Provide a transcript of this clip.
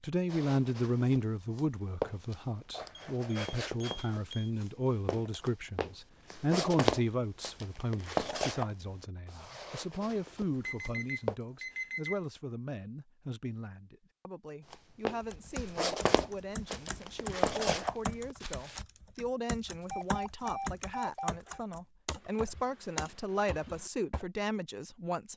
Today we landed the remainder of the woodwork of the hut, all the petrol, paraffin and oil of all descriptions, and a quantity of oats for the ponies, besides odds and ends. A supply of food for ponies and dogs, as well as for the men, has been landed. Probably. You haven't seen one of these wood engines since you were a boy 40 years ago. The old engine with a Y top like a hat on its funnel, and with sparks enough to light up a suit for damages once